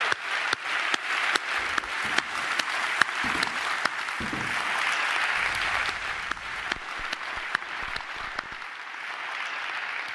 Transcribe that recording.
(no speech)